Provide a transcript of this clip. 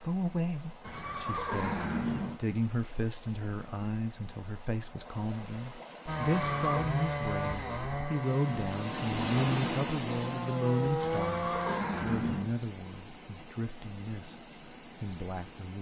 "Go away," she said, digging her fist into her eyes until her face was calm again. This thought in his brain, he rode down from the luminous upper world of the moon and stars toward the nether world of drifting mists and black relief.